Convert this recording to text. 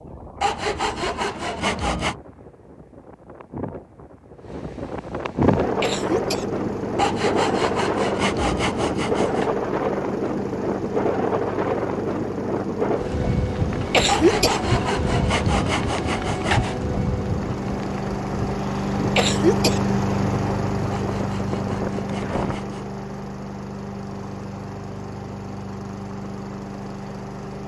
(no speech)